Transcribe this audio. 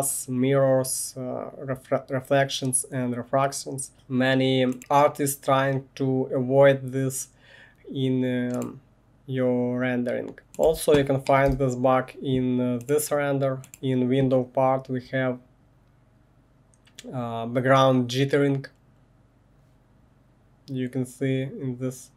mirrors, reflections and refractions. Many artists trying to avoid this in your rendering. Also, you can find this bug in this render. In window part we have background jittering. You can see in this